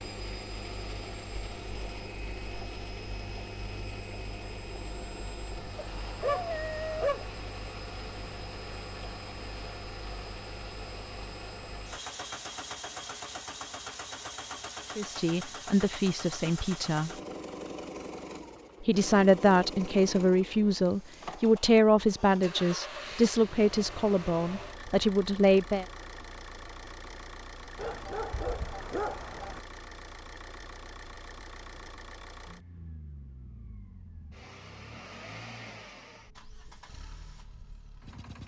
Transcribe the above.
Christi and the Feast of St. Peter. He decided that, in case of a refusal, he would tear off his bandages, dislocate his collarbone, that he would lay bare.